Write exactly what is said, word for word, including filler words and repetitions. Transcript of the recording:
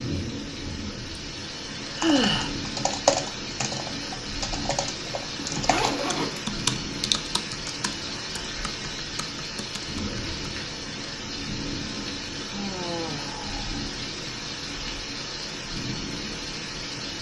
(no speech)